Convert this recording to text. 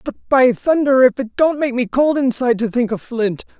But by thunder, if it don't make me cold inside to think of Flint,